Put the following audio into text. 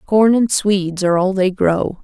Corn and Swedes are all they grow.